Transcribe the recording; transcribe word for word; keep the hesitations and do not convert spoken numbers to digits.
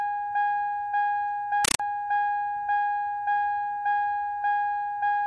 (no speech)